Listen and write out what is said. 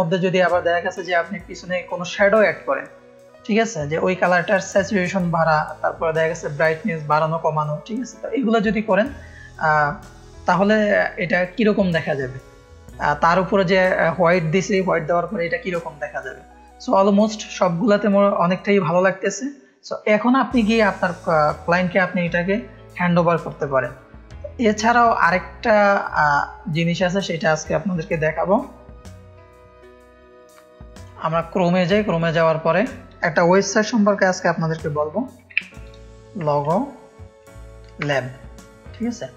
মধ্যে যদি আবার দেখা গেছে যে আপনি পিছনে কোনো শ্যাডো অ্যাড করেন, ঠিক আছে, যে ওই কালারটার স্যাচুরেশন বাড়া, তারপরে দেখা গেছে ব্রাইটনেস বাড়ানো কমানো, ঠিক আছে, তো এগুলো যদি করেন তাহলে এটা কিরকম দেখা যাবে, তার উপরে যে হোয়াইট দিছি, হোয়াইট দেওয়ার পরে এটা কিরকম দেখা যাবে। সো অলমোস্ট সবগুলাতে অনেকটাই ভালো লাগতেছে। সো এখন আপনি গিয়ে আপনার ক্লায়েন্টকে আপনি এটাকে হ্যান্ড ওভার করতে পারেন। এছাড়াও আরেকটা জিনিস আছে, সেটা আজকে আপনাদেরকে দেখাবো। আমরা ক্রোমে যাই, ক্রোমে যাওয়ার পরে একটা ওয়েবসাইট সম্পর্কে আজকে আপনাদেরকে বলবো, লগো ল্যাব, ঠিক আছে।